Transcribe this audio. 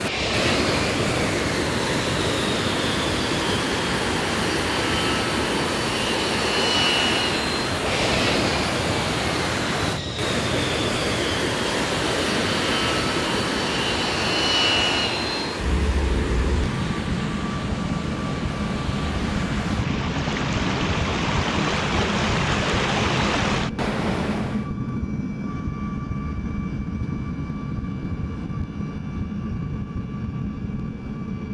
(no speech)